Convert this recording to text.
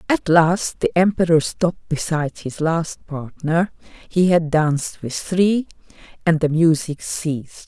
At last the emperor stopped beside his last partner. He had danced with 3, and the music ceased.